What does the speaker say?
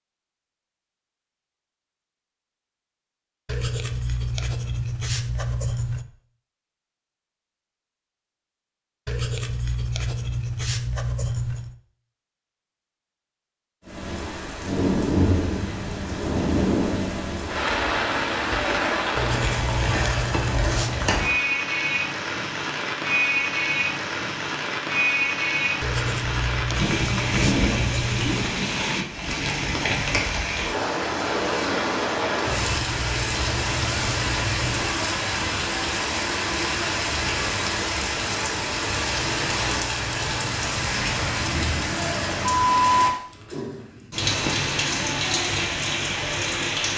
(no speech)